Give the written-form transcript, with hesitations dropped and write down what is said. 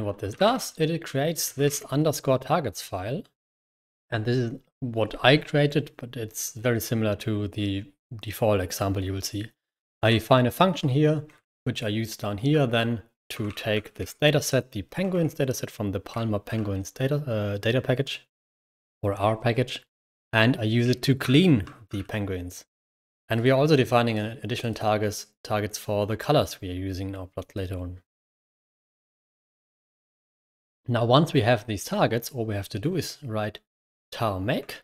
What this does, it creates this _targets file. And this is what I created, but it's very similar to the default example you will see. I define a function here, which I use down here then to take this dataset, the penguins dataset from the Palmer penguins data package or R package, and I use it to clean the penguins. And we are also defining an additional targets for the colors we are using in our plot later on. Now, once we have these targets, all we have to do is write tar make